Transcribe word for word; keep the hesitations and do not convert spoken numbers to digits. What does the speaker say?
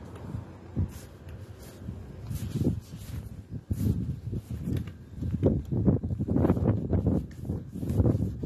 (no speech)